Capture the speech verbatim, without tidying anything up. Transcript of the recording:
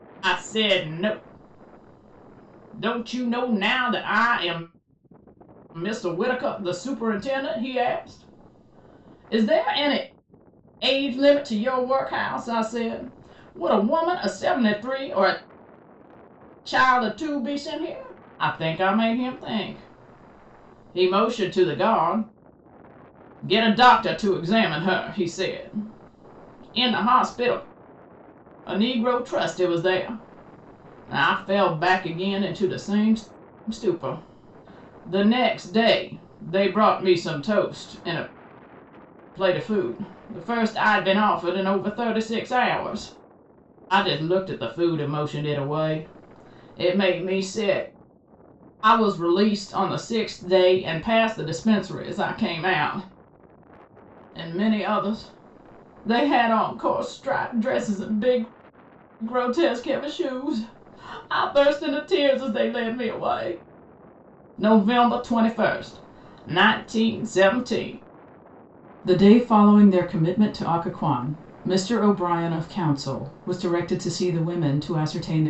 I said no. Don't you know now that I am Mister Whitaker, the superintendent? He asked. Is there any age limit to your workhouse? I said. Would a woman of seventy-three or a child of two be sent here? I think I made him think. He motioned to the guard. Get a doctor to examine her, he said. In the hospital, a Negro trustee was there. I fell back again into the same stupor. The next day, they brought me some toast and a plate of food. The first I'd been offered in over thirty-six hours. I just looked at the food and motioned it away. It made me sick. I was released on the sixth day and passed the dispensary as I came out. And many others. They had on coarse striped dresses and big, grotesque heavy shoes. I burst into tears as they led me away. November twenty-first, nineteen seventeen. The day following their commitment to Occoquan, Mister O'Brien of Council was directed to see the women to ascertain their